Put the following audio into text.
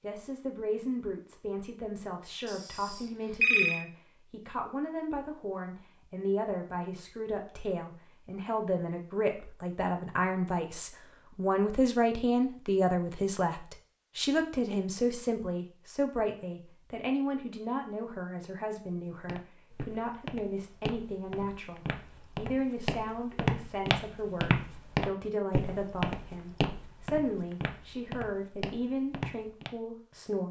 Just as the brazen brutes fancied themselves sure of tossing him into the air, he caught one of them by the horn and the other by his screwed up tail, and held them in a grip like that of an iron vice, one with his right hand, the other with his left. She looked at him so simply, so brightly, that anyone who did not know her as her husband knew her could not have noticed anything unnatural, either in the sound or the sense of her words, guilty delight at the thought of him. Suddenly she heard an even, tranquil snore.